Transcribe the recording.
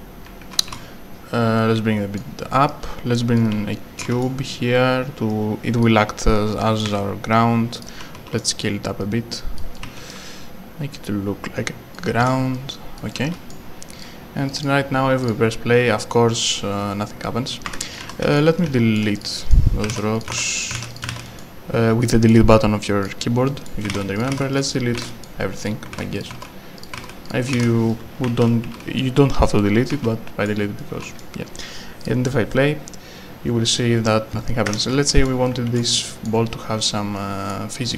Let's bring a bit up. Let's bring a cube here it will act as our ground. Let's scale it up a bit, make it look like a ground. Okay, and right now if we press play, of course nothing happens. Let me delete those rocks with the delete button of your keyboard. If you don't remember, let's delete everything, I guess. If you don't have to delete it, but I delete it because yeah. And if I play, you will see that nothing happens. So let's say we wanted this ball to have some physics.